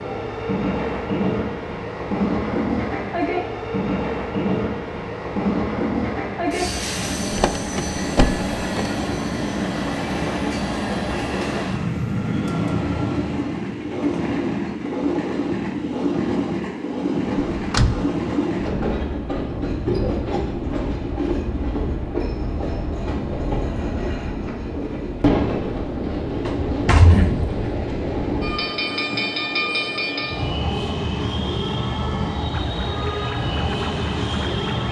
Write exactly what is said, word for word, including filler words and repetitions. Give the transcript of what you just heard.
Okay. Okay.